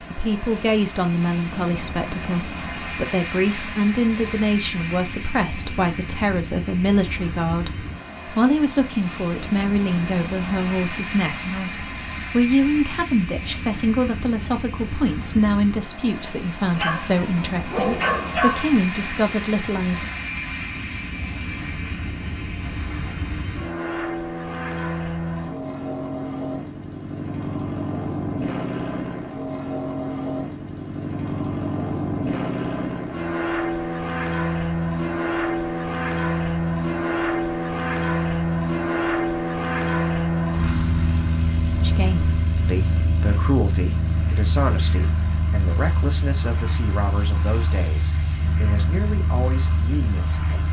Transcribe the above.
The people gazed on the melancholy spectacle, but their grief and indignation were suppressed by the terrors of a military guard. While he was looking for it, Mary leaned over her horse's neck and asked, "Were you in Cavendish setting all the philosophical points now in dispute that you found him so interesting?" The king discovered little eyes. Games. The cruelty, the dishonesty, and the recklessness of the sea robbers of those days. There was nearly always newness and